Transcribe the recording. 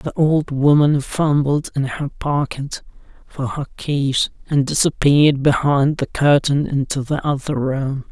The old woman fumbled in her pocket for her keys and disappeared behind the curtain into the other room.